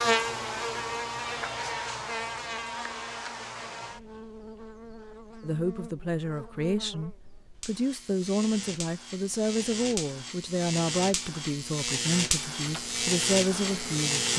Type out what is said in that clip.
The hope of the pleasure of creation produced those ornaments of life for the service of all, which they are now bribed to produce or pretend to produce for the service of a few.